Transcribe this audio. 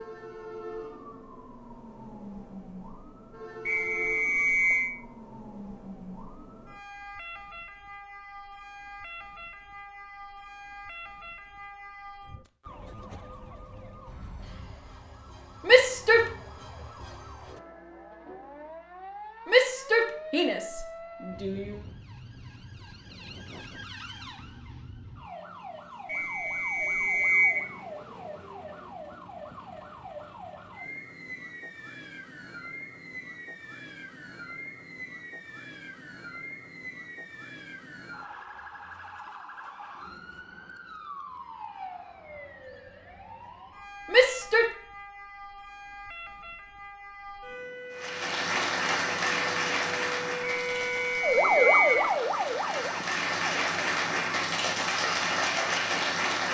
Mr. Penis, do you?